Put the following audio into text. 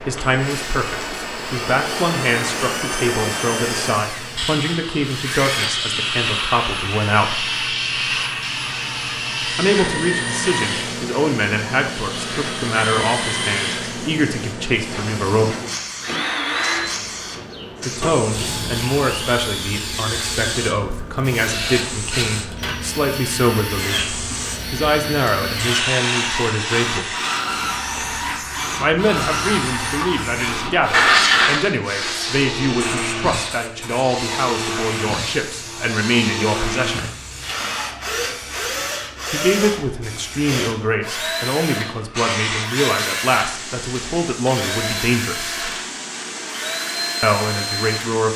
His timing was perfect. His back-flung hand struck the table and hurled it aside, plunging the cave into darkness as the candle toppled and went out. Unable to reach a decision, his own men and Hagthorpe's took the matter off his hands, eager to give chase to Nuvarovi. The tone, and more especially the unexpected oath, coming as it did from Kane, slightly sobered the leader. His eyes narrowed and his hand moved toward his rapier. My men have reason to believe that it is gathered, and anyway, they view with distrust that it should all be housed aboard your ships and remain in your possession. He gave it with an extreme ill grace, and only because Blood made him realize at last that to withhold it longer would be dangerous. Fell in a great roar of